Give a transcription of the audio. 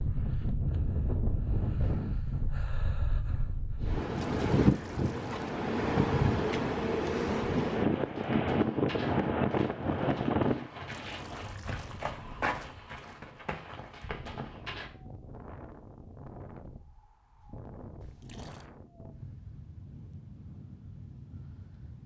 (no speech)